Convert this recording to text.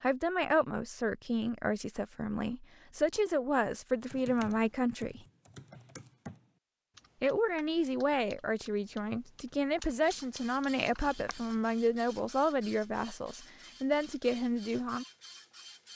"I've done my utmost, Sir King," Archie said firmly, "such as it was, for the freedom of my country." "It were an easy way," Archie rejoined, "to get in possession to nominate a puppet from among the nobles already your vassals, and then to get him to do harm."